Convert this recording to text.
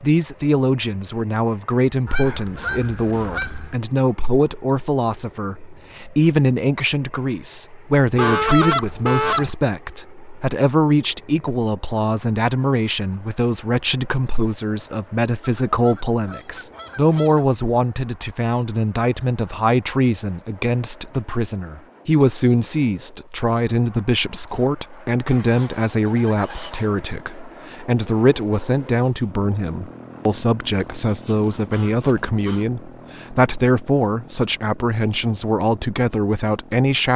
These theologians were now of great importance in the world, and no poet or philosopher, even in ancient Greece, where they were treated with most respect, had ever reached equal applause and admiration with those wretched composers of metaphysical polemics. No more was wanted to found an indictment of high treason against the prisoner. He was soon seized, tried in the bishop's court, and condemned as a relapsed heretic, and the writ was sent down to burn him. All subjects as those of any other communion, that therefore such apprehensions were altogether without any shadow